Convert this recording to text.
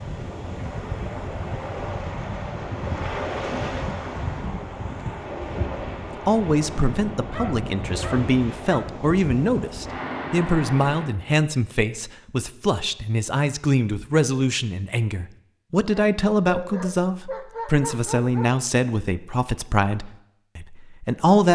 always prevent the public interest from being felt or even noticed. The Emperor's mild and handsome face was flushed and his eyes gleamed with resolution and anger. What did I tell about Kutuzov? Prince Vasily now said with a prophet's pride. And all that